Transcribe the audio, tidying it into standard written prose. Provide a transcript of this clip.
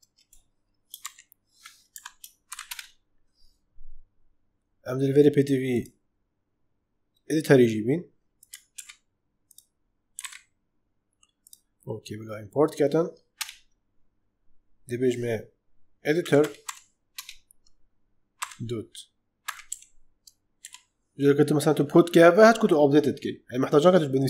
ام دلوری پی تی وی ادیتوری جیبین اوکی بگا ایمپورت کردن دی بجمه editor دوت إذا كنت مثلا تبوت كافة هتكون updated كي يعني محتاجين كده